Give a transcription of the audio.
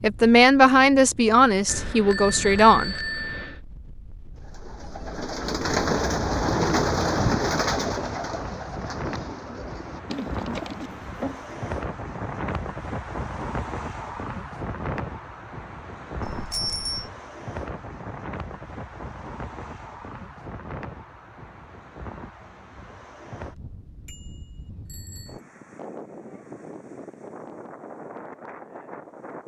If the man behind us be honest, he will go straight on.